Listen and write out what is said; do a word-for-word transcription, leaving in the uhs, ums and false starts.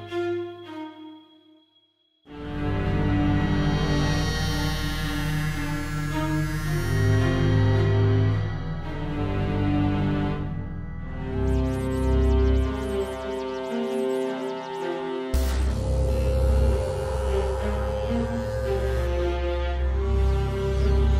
(no speech)